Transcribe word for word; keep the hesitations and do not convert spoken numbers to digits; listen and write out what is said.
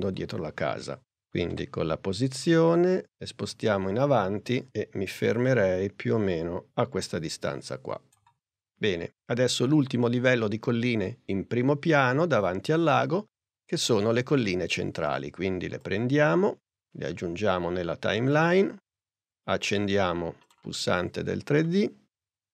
no, dietro la casa. Quindi con la posizione le spostiamo in avanti e mi fermerei più o meno a questa distanza qua. Bene, adesso l'ultimo livello di colline in primo piano davanti al lago, che sono le colline centrali. Quindi le prendiamo, le aggiungiamo nella timeline, accendiamo il pulsante del tre D